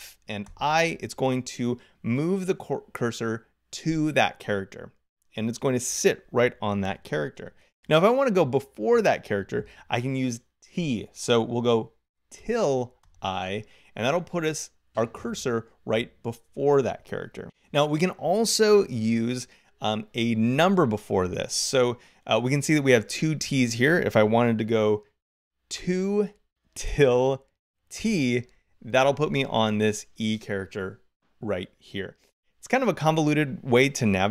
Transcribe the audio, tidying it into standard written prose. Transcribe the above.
and I, it's going to move the cursor to that character, and it's going to sit right on that character. Now, if I want to go before that character, I can use T. So we'll go till I, and that'll put our cursor right before that character. Now, we can also use a number before this. So we can see that we have 2 T's here. If I wanted to go 2 till T, that'll put me on this E character right here. It's kind of a convoluted way to navigate